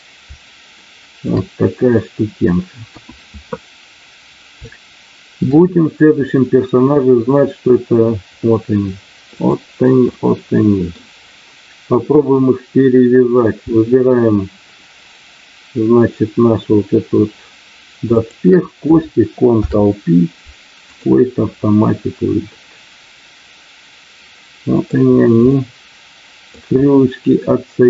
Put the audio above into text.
Вот такая штукенция. Будем в следующем персонаже знать, что это вот они. Вот они, вот они. Попробуем их перевязать. Выбираем, значит, наш вот этот вот доспех, кости, Ctrl-P, поиск автоматик выйдет. Вот они, крылышки от